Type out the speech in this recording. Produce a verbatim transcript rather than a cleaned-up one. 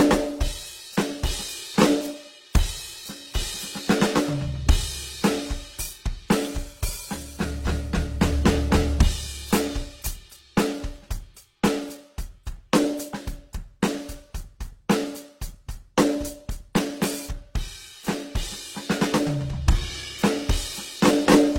(no speech)